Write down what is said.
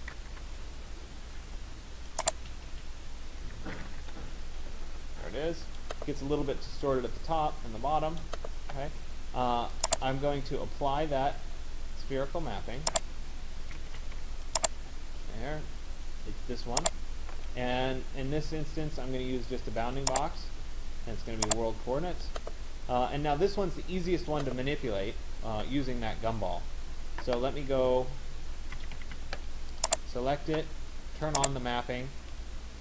There it is. Gets a little bit distorted at the top and the bottom. Okay. I'm going to apply that spherical mapping. There. It's this one. And in this instance, I'm going to use just a bounding box. And it's going to be world coordinates. And now this one's the easiest one to manipulate using that gumball. So let me go select it, turn on the mapping,